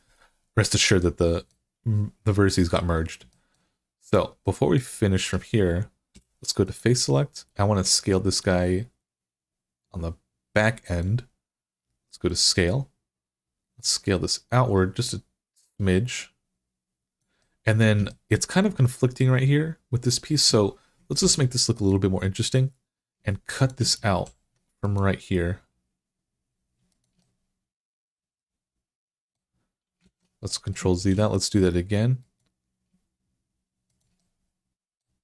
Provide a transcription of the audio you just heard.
rest assured that the vertices got merged. So before we finish from here, let's go to face select. I want to scale this guy on the back end. Let's go to scale. Let's scale this outward just a smidge. And then it's kind of conflicting right here with this piece. So let's just make this look a little bit more interesting and cut this out from right here. Let's Control Z that. Let's do that again.